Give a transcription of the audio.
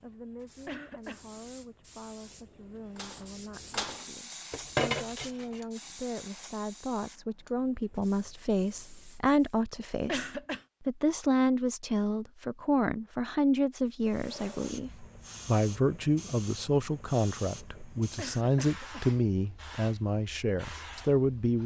Of the misery and the horror which follow such ruin I will not write to you, nor darken your young spirit with sad thoughts which grown people must face, and ought to face. But this land was tilled for corn for hundreds of years, I believe. By virtue of the social contract which assigns it to me as my share, there would be